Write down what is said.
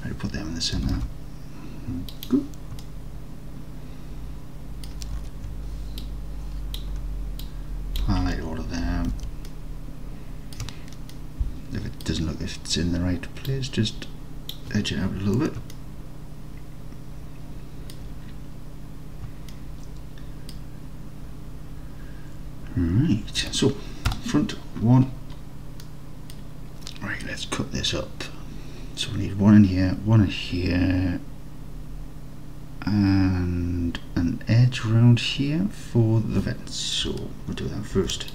I put them in the center. Good. Highlight all of them. If it doesn't look if it's in the right place, just edge it out a little bit. Right, so front one. Right, let's cut this up. So we need one in here, and an edge around here for the vents. So we'll do that first.